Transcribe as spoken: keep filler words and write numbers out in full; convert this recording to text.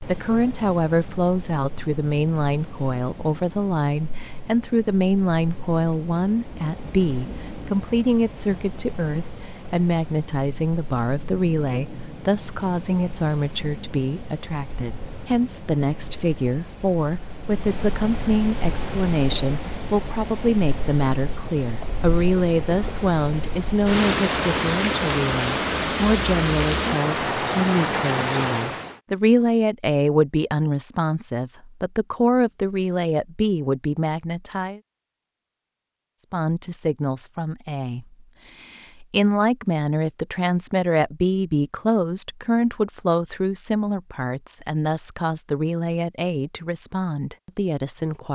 The current, however, flows out through the main line coil over the line and through the main line coil one at B, completing its circuit to earth and magnetizing the bar of the relay, thus causing its armature to be attracted. Hence, the next figure, four, with its accompanying explanation, will probably make the matter clear. A relay thus wound is known as a differential relay, more generally called a nuclear relay. The relay at A would be unresponsive, but the core of the relay at B would be magnetized to respond to signals from A. In like manner, if the transmitter at B be closed, current would flow through similar parts and thus cause the relay at A to respond. The Edison